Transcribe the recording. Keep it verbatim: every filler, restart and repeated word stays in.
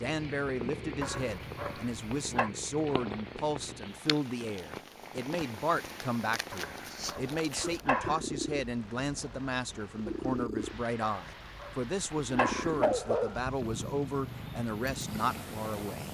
Danbury lifted his head, and his whistling soared and pulsed and filled the air. It made Bart come back to him. It made Satan toss his head and glance at the master from the corner of his bright eye, for this was an assurance that the battle was over and the rest not far away.